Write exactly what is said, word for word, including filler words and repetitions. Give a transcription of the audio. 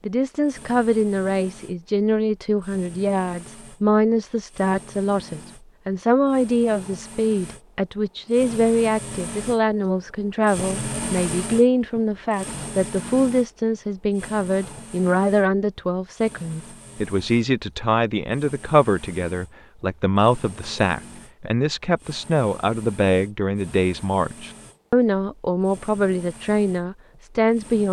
The distance covered in the race is generally two hundred yards, minus the starts allotted, and some idea of the speed at which these very active little animals can travel may be gleaned from the fact that the full distance has been covered in rather under twelve seconds. It was easy to tie the end of the cover together like the mouth of the sack, and this kept the snow out of the bag during the day's march. The owner, or more probably the trainer, stands beyond